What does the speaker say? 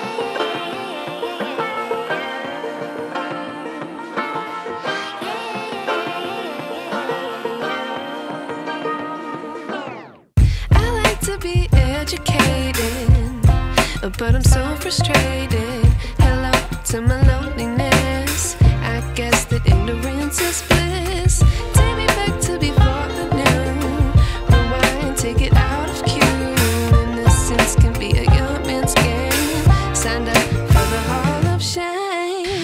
Be educated, but I'm so frustrated. Hello to my loneliness. I guess that ignorance is bliss. Take me back to before I knew. Rewind, take it out of cue. Innocence can be a young man's game. Signed up for the Hall of Shame.